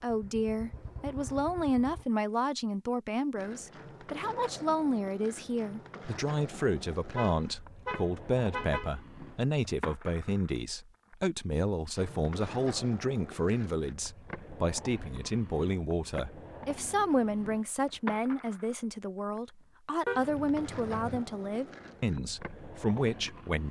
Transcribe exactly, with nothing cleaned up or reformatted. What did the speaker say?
Oh dear, it was lonely enough in my lodging in Thorpe Ambrose, but how much lonelier it is here. The dried fruit of a plant called bird pepper, a native of both Indies. Oatmeal also forms a wholesome drink for invalids by steeping it in boiling water. If some women bring such men as this into the world, ought other women to allow them to live? From which, when